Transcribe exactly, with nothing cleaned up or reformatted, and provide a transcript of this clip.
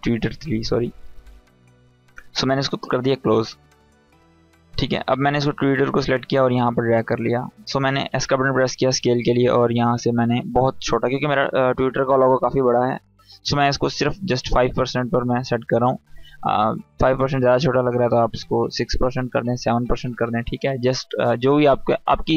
Twitter three sorry so मैंने इसको कर दिया क्लोज। ठीक है, अब मैंने इसको ट्विटर को सिलेक्ट किया और यहाँ पर ड्रैग कर लिया। सो so, मैंने एस का बटन प्रेस किया स्केल के लिए और यहाँ से मैंने बहुत छोटा, क्योंकि मेरा ट्विटर का लोगो काफ़ी बड़ा है, सो so, मैं इसको सिर्फ जस्ट फाइव परसेंट पर मैं सेट कर रहा हूँ। फाइव परसेंट ज़्यादा छोटा लग रहा है तो आप इसको सिक्स परसेंट कर दें, सेवन परसेंट कर दें। ठीक है, जस्ट uh, जो भी आपके आपकी